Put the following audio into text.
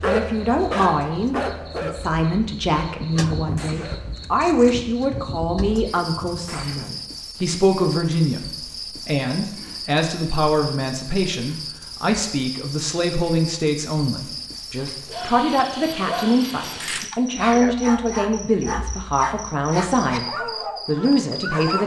And if you don't mind, said Simon to Jack and Reba one day, I wish you would call me Uncle Simon. He spoke of Virginia, and, as to the power of emancipation, I speak of the slaveholding states only. Just trotted up to the captain in front and challenged him to a game of billiards for £0.50 a side, the loser to pay for the